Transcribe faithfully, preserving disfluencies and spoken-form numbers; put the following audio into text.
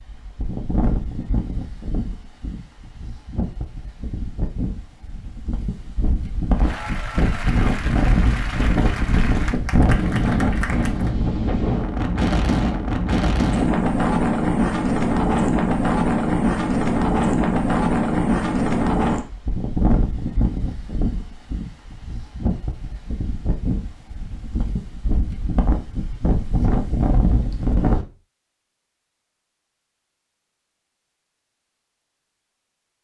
(no speech)